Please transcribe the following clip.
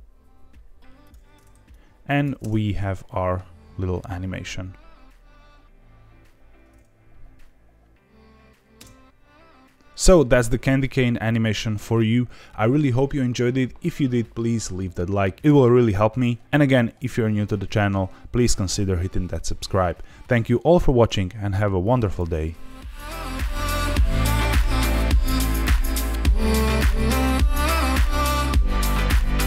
And we have our little animation. So that's the candy cane animation for you. I really hope you enjoyed it. If you did, please leave that like. It will really help me. And again, if you're new to the channel, please consider hitting that subscribe. Thank you all for watching and have a wonderful day.